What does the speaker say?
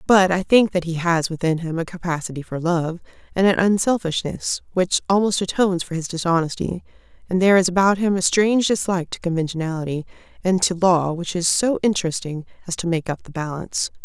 But I think that he has within him a capacity for love and an unselfishness which almost atones for his dishonesty, and there is about him a strange dislike to conventionality and to law which is so interesting as to make up the balance.